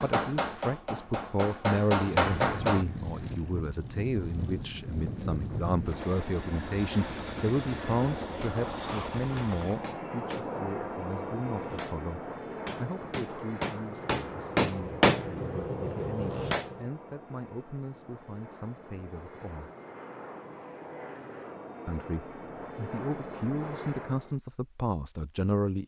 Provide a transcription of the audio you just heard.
But as loose tract is put forth merely as a history, or if you will as a tale, in which, amid some examples worthy of imitation, there will be found, perhaps, as many more which a few authors do not follow, I hope it will prove useful to some that there will ever be any, and that my openness will find some favor with all. Country. The over-curious and the customs of the past are generally